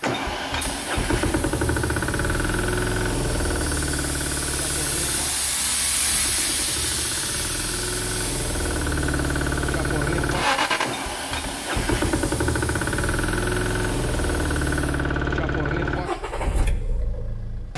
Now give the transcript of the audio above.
(no speech)